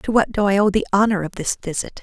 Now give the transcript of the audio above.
To what do I owe the honor of this visit?